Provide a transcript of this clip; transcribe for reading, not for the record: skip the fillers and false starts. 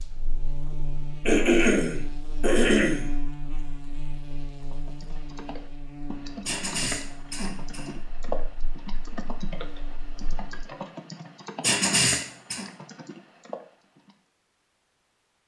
(no speech)